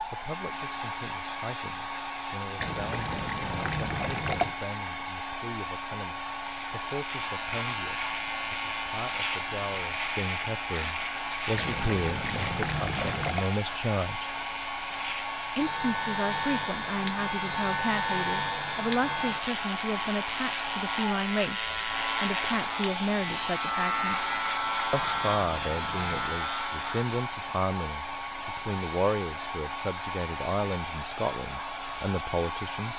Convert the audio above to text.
The public discontent was heightened when it was found that the article abandoned on the plea of autonomy. The fortress of Pangaea, which is part of the Dower of King Catherine, was repaired and put up at an enormous charge. Instances are frequent, I am happy to tell cat readers, of illustrious persons who have been attached to the feline race, and of cats who have merited such attachment. Thus far there had been at least the semblance of harmony between the warriors who had subjugated Ireland and Scotland and the politicians